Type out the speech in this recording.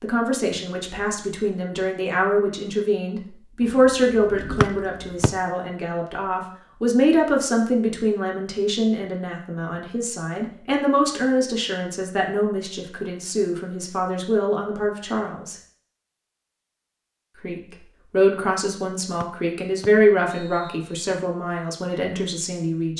the conversation which passed between them during the hour which intervened, before Sir Gilbert clambered up to his saddle and galloped off, was made up of something between lamentation and anathema on his side, and the most earnest assurances that no mischief could ensue from his father's will on the part of Charles. Creek. Road crosses one small creek and is very rough and rocky for several miles when it enters a sandy region.